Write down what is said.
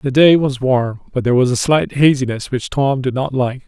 The day was warm, but there was a slight haziness which Tom did not like.